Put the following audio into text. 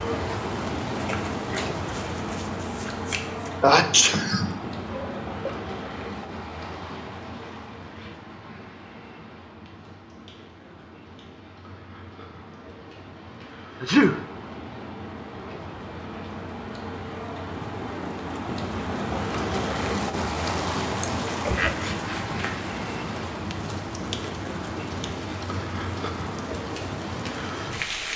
Achoo!